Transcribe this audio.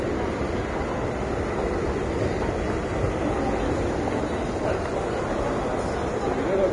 (no speech)